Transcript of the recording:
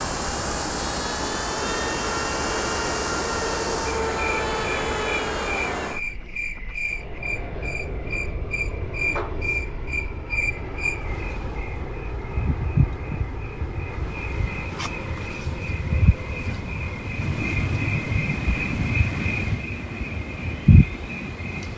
(no speech)